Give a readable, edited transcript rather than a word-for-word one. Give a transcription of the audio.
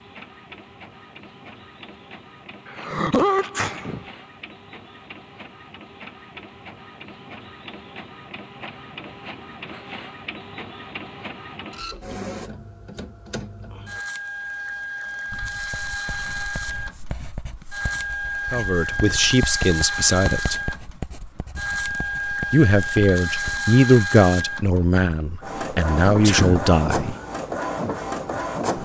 Covered with sheepskins beside it. You have feared neither God nor man, and now you shall die.